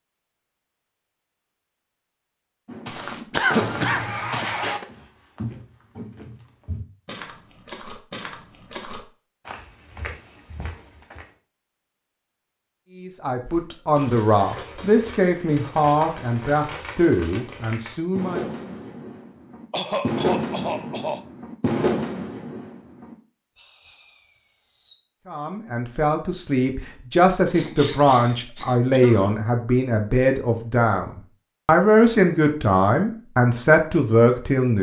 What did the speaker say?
These I put on the raft. This gave me heart and breath too, and soon my... come and fell to sleep just as if the branch I lay on had been a bed of down. I rose in good time and set to work till noon.